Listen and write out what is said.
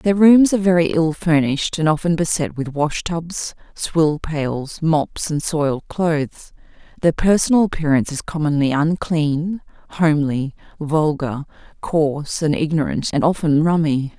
Their rooms are very ill-furnished and often beset with washtubs, swill pails, mops and soiled clothes. Their personal appearance is commonly unclean, homely, vulgar, coarse and ignorant, and often rummy.